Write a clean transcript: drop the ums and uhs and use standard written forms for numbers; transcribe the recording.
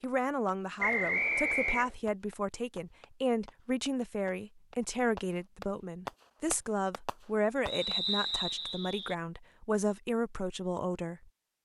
He ran along the high road, took the path he had before taken, and, reaching the ferry, interrogated the boatman. This glove, wherever it had not touched the muddy ground, was of irreproachable odor.